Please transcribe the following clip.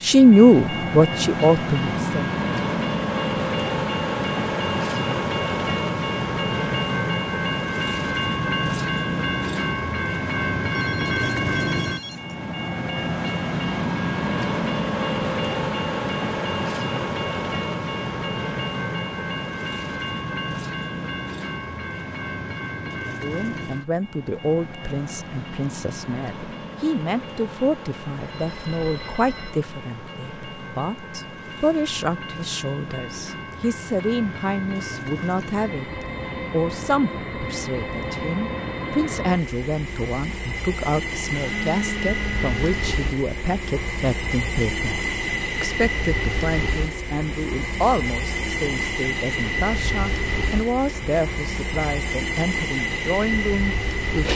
She knew what she ought to have said. Room and went to the old Prince and Princess Mary. He meant to fortify that knoll quite differently, but Boris shrugged his shoulders. His Serene Highness would not have it, or someone persuaded him. Prince Andrew went to one and took out a small casket from which he drew a packet wrapped in paper. Expected to find Prince Andrew in almost the same state as Natásha, and was therefore surprised on entering the drawing room to